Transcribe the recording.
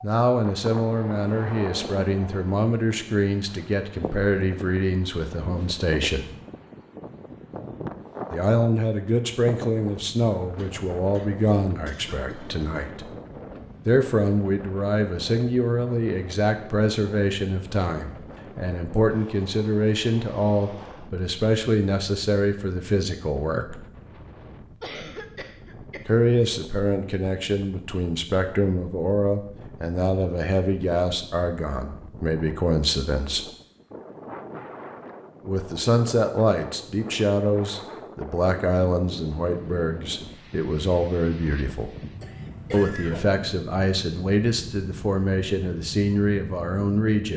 Now, in a similar manner, he is spreading thermometer screens to get comparative readings with the home station. The island had a good sprinkling of snow, which will all be gone, I expect, tonight. Therefrom, we derive a singularly exact preservation of time, an important consideration to all, but especially necessary for the physical work. Curious apparent connection between spectrum of aura and that of a heavy gas argon, may be coincidence. With the sunset lights, deep shadows, the black islands and white bergs, it was all very beautiful. With the effects of ice and latest to the formation of the scenery of our own region,